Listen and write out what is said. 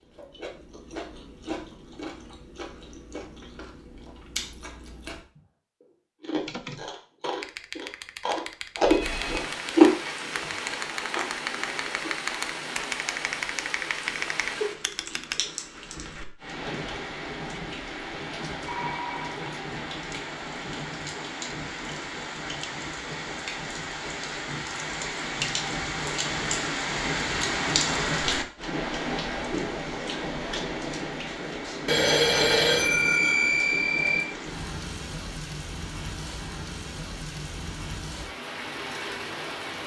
(no speech)